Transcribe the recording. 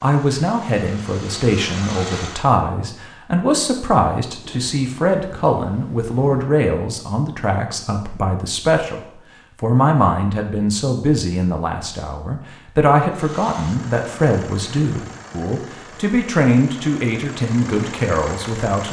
I was now heading for the station over the ties, and was surprised to see Fred Cullen with Lord Railes on the tracks up by the special, for my mind had been so busy in the last hour that I had forgotten that Fred was due, to be trained to 8 or 10 good carols without